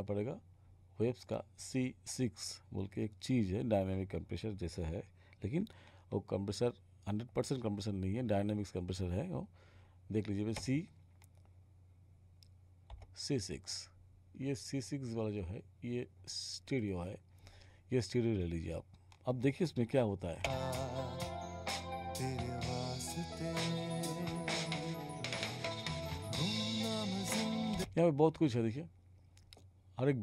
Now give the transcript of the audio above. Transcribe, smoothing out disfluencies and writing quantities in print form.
पड़ेगा। वेव्स का C6 बोल के एक चीज़ है, डायनेमिक कंप्रेसर जैसा है, लेकिन वो कंप्रेसर 100% कंप्रेसर नहीं है, डायनेमिक्स कंप्रेसर है। वो देख लीजिए C6, ये C6 वाला जो है ये स्टीरियो है, ये स्टीरियो ले लीजिए आप। अब देखिए इसमें क्या होता है। तेरे वास्ते यहाँ पे बहुत कुछ है, देखिए हर एक